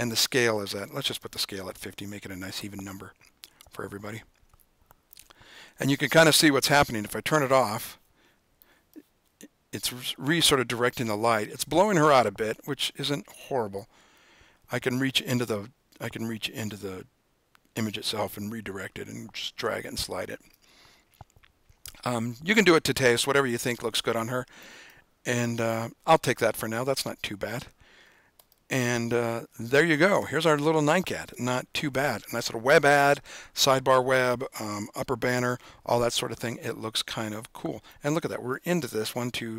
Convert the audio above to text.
And the scale is at, let's just put the scale at 50, make it a nice even number for everybody. And you can kind of see what's happening. If I turn it off, it's sort of directing the light. It's blowing her out a bit, which isn't horrible. I can reach into the image itself and redirect it and just drag it and slide it. You can do it to taste, whatever you think looks good on her. And I'll take that for now. That's not too bad. And there you go. Here's our little NineCat. Not too bad. A nice little web ad, sidebar web, upper banner, all that sort of thing. It looks kind of cool. And look at that. We're into this 1, 2,